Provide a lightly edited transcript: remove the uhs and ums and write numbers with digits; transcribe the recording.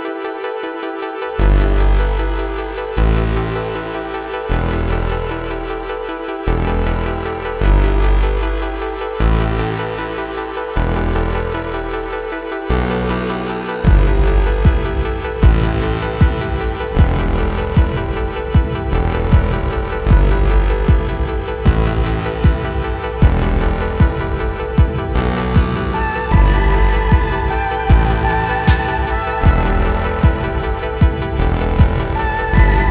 (no speech)